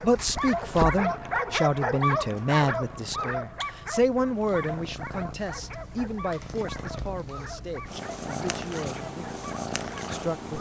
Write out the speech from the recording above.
"But speak, father!" shouted Benito, mad with despair. "Say one word, and we shall contest, even by force, this horrible mistake, of which you are the victim." Struck with